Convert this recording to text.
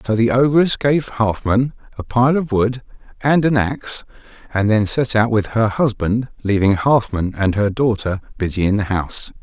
So the ogress gave Halfman a pile of wood and an axe, and then set out with her husband, leaving Halfman and her daughter busy in the house.